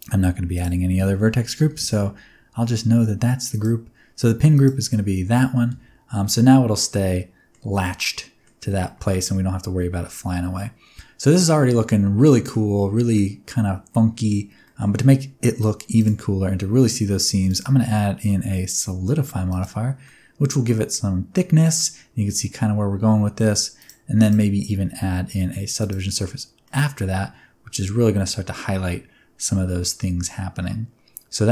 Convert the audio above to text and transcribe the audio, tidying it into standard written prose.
I'm not going to be adding any other vertex groups, so I'll just know that that's the group. So the pin group is going to be that one. So now it'll stay latched to that place and we don't have to worry about it flying away. So this is already looking really cool, really kind of funky. But to make it look even cooler and to really see those seams, I'm going to add in a solidify modifier, which will give it some thickness. You can see kind of where we're going with this, and then maybe even add in a subdivision surface after that, which is really going to start to highlight some of those things happening.